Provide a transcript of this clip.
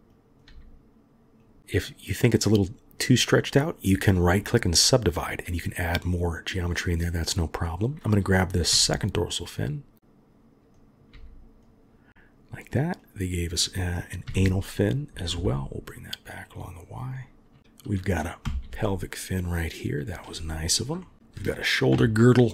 If you think it's a little too stretched out, you can right-click and subdivide, and you can add more geometry in there. That's no problem. I'm going to grab this second dorsal fin. Like that. They gave us an anal fin as well. We'll bring that back along the Y. We've got a pelvic fin right here. That was nice of them. We've got a shoulder girdle